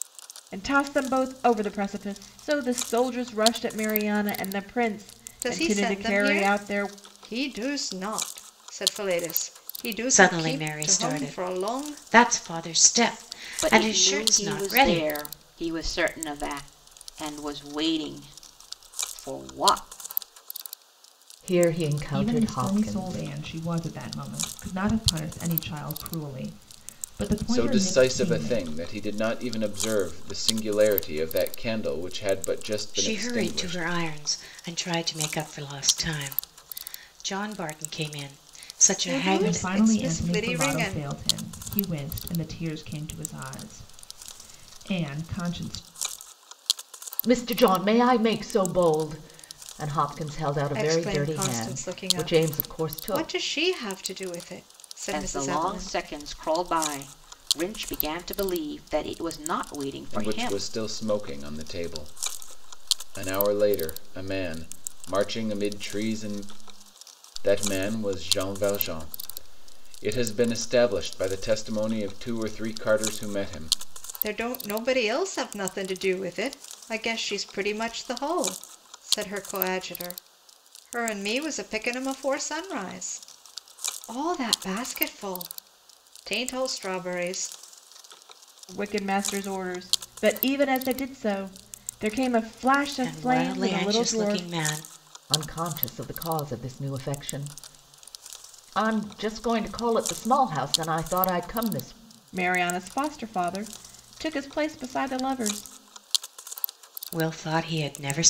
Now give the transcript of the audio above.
and tossed them both over the precipice. So the soldiers rushed at Mariana and the prince, intended to carry out their... He does not, said Philetus. He does Suddenly Mary started. For a long... That's father's step, but and his shirt's not ready. There. He was certain of that, and was waiting. For what? Here he encountered Hopkins. Even the stony-souled Anne she was at that moment could not have punished any child cruelly. But the point so decisive a thing that he did not even observe the singularity of that candle which had but just been extinguished. She hurried to her irons and tried to make up for lost time. John Barton came in. Such a haggard... When finally Anthony's bravado failed him, he winced and the tears came to his eyes. Anne, conscience... Mr. John, may I make so bold? And Hopkins held out a very dirty hand, which James, of course, took. What does she have to do with it? Said Mrs. As the long seconds crawled by, Wrench began to believe that it was not waiting for him. Which was still smoking on the table. An hour later, a man, marching amid trees and... That man was Jean Valjean. It has been established by the testimony of 2 or 3 carters who met him. Nobody else have nothing to do with it. I guess she's pretty much the whole, said her coadjutor. Her and me was a-picking 'em afore sunrise. All that basketful. 'Tain't all strawberries. Wicked master's orders. But even as they did so, there came a flash of flame from a little dwarf, man, unconscious of the cause of this new affection. I'm just going to call it the small house, and I thought I'd come this... Mariana's foster father took his place beside the lovers. Will thought he had never